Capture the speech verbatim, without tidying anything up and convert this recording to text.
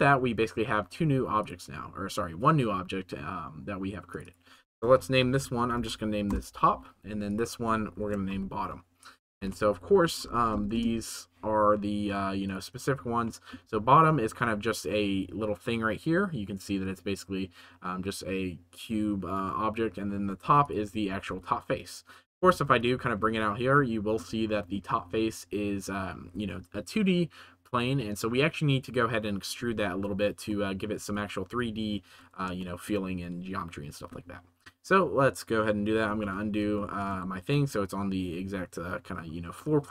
that, we basically have two new objects now, or sorry, one new object um, that we have created. So let's name this one. I'm just going to name this top, and then this one we're going to name bottom. And so, of course, um, these are the uh, you know specific ones. So bottom is kind of just a little thing right here. You can see that it's basically um, just a cube uh, object, and then the top is the actual top face. Of course, if I do kind of bring it out here, you will see that the top face is um, you know a two D plane, and so we actually need to go ahead and extrude that a little bit to uh, give it some actual three D uh, you know feeling and geometry and stuff like that. So let's go ahead and do that. I'm going to undo uh, my thing so it's on the exact uh, kind of you know floor plan.